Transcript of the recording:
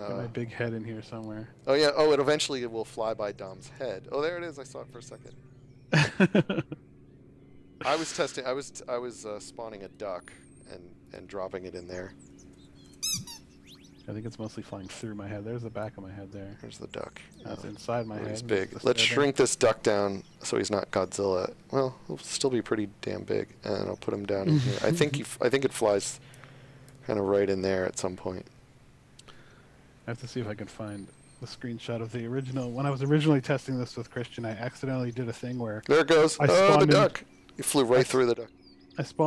Get my big head in here somewhere. Oh yeah. Oh, eventually it will fly by Dom's head. Oh, there it is. I saw it for a second. I was testing. I was spawning a duck and dropping it in there. I think it's mostly flying through my head. There's the back of my head there. There's the duck. That's inside my head. He's big. Let's shrink this duck down so he's not Godzilla. Well, he'll still be pretty damn big, and I'll put him down in here. I think it flies kind of right in there at some point. I have to see if I can find the screenshot of the original. When I was originally testing this with Christian, I accidentally did a thing where... There it goes. Oh, the duck! You flew right through the duck. I spawned